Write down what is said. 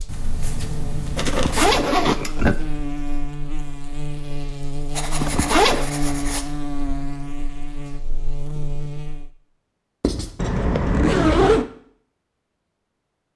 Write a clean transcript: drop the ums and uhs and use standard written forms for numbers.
(no speech)